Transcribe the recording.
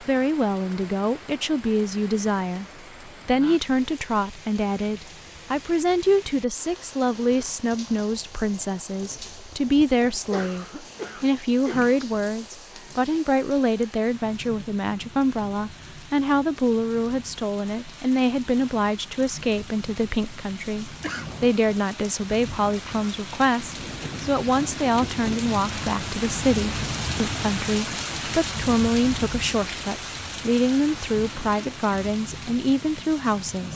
"Very well, Indigo, it shall be as you desire." Then he turned to Trot and added: "I present you to the 6 lovely Snubnosed Princesses, to be their slave." In a few hurried words Button Bright related their adventure with the Magic Umbrella, and how the Boolooroo had stolen it and they had been obliged to escape into the Pink Country. They dared not disobey Polychrome's request, so at once they all turned and walked back to the city, Pink Country, but Tourmaline took a short cut, leading them through private gardens and even through houses.